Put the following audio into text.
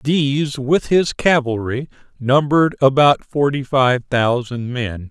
These, with his cavalry, numbered about 45,000 men.